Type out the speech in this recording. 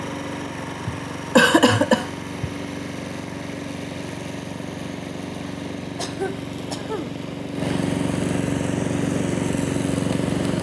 (no speech)